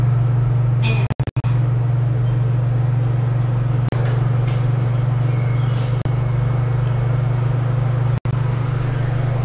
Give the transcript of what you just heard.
(no speech)